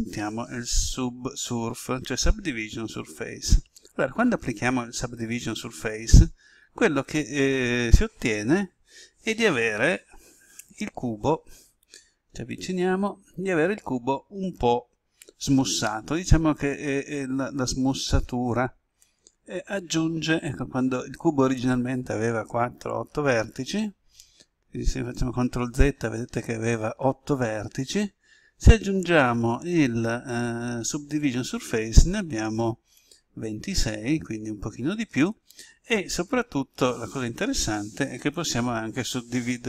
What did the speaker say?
mettiamo il subsurf, cioè subdivision surface. Allora, quando applichiamo il subdivision surface, quello che si ottiene è di avere il cubo, ci avviciniamo, di avere il cubo un po' smussato. Diciamo che è la smussatura aggiunge, ecco, quando il cubo originalmente aveva 4-8 vertici, quindi se facciamo CTRL Z vedete che aveva 8 vertici, se aggiungiamo il subdivision surface ne abbiamo 26, quindi un pochino di più, e soprattutto la cosa interessante è che possiamo anche suddividere